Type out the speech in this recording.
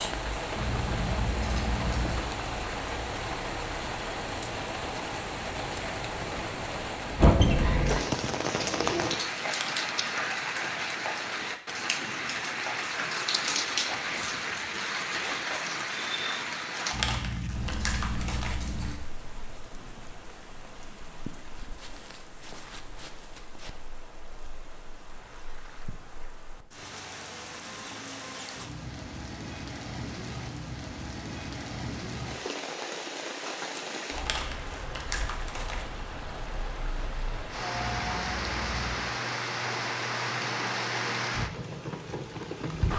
(no speech)